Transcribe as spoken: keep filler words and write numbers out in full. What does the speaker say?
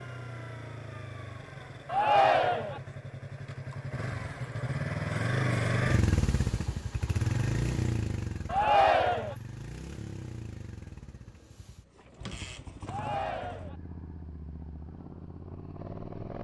(no speech)